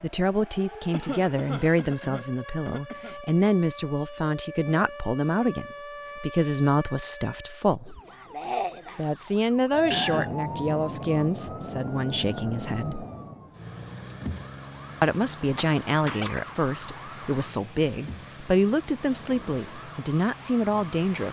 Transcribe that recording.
The terrible teeth came together and buried themselves in the pillow, and then Mr. Wolf found he could not pull them out again, because his mouth was stuffed full. "That's the end of those short-necked Yellowskins," said one, shaking his head. But it must be a giant alligator at first, it was so big, but he looked at them sleepily and did not seem at all dangerous.